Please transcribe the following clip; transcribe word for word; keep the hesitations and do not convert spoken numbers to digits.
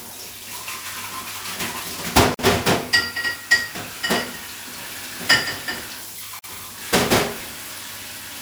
(no speech)